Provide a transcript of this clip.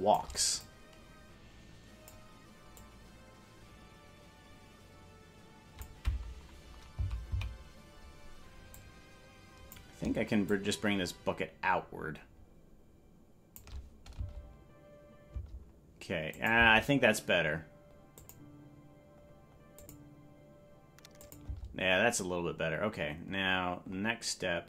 walks. I think I can just bring this bucket outward. Okay, I think that's better. Yeah, that's a little bit better. Okay, now, next step.